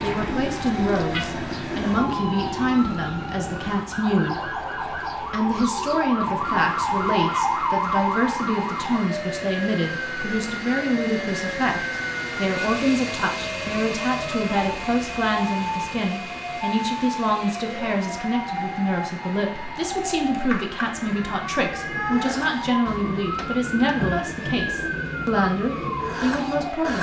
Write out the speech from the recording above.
They were placed in rows, and a monkey beat time to them as the cats mewed. And the historian of the facts relates that the diversity of the tones which they emitted produced a very ludicrous effect. They are organs of touch. They are attached to a bed of close glands under the skin, and each of these long and stiff hairs is connected with the nerves of the lip. This would seem to prove that cats may be taught tricks, which is not generally believed, but is nevertheless the case. Philander, you would most probably